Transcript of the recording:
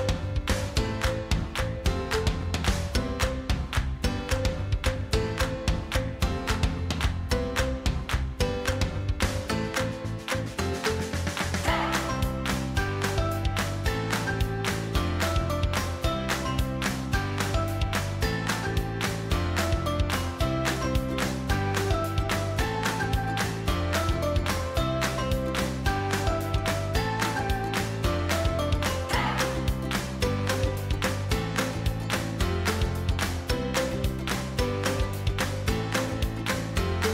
(no speech)